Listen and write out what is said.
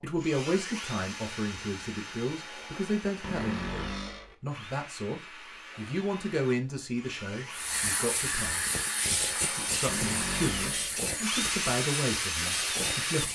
It will be a waste of time offering to exhibit bills because they don't have any bills. Not of that sort. If you want to go in to see the show, you've got to come. Something curious and puts the bag away from him.